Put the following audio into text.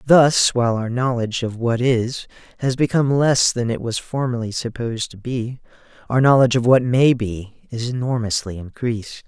Thus, while our knowledge of what is has become less than it was formerly supposed to be, our knowledge of what may be is enormously increased.